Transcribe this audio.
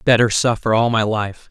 better suffer all my life.